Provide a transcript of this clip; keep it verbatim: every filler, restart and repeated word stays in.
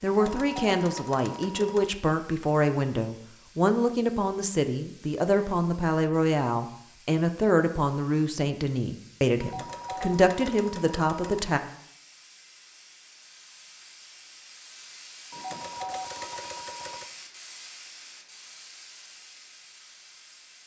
There were three candles of light, each of which burnt before a window, one looking upon the city, the other upon the Palais Royal, and a third upon the Rue Saint Denis. Him, conducted him to the top of the tower.